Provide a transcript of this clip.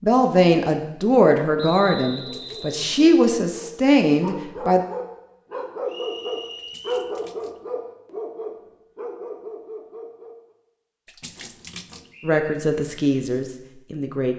Belvane adored her garden, but she was sustained by records of the Skeezers in the Great